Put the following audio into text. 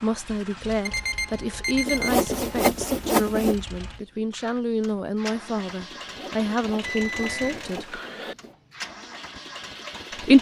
must I declare that if even I suspect such an arrangement between Chanlouineau and my father, I have not been consulted.